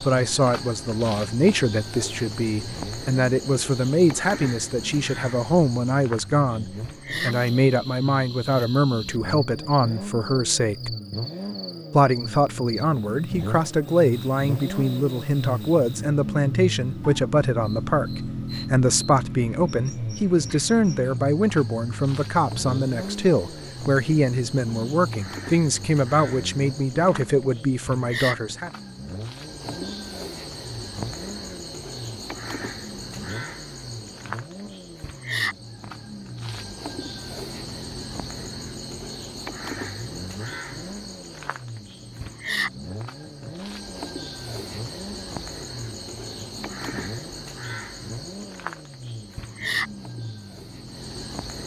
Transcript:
But I saw it was the law of nature that this should be, and that it was for the maid's happiness that she should have a home when I was gone, and I made up my mind without a murmur to help it on for her sake. Plodding thoughtfully onward, he crossed a glade lying between Little Hintock Woods and the plantation which abutted on the park, and the spot being open, he was discerned there by Winterbourne from the copse on the next hill, where he and his men were working. Things came about which made me doubt if it would be for my daughter's happiness.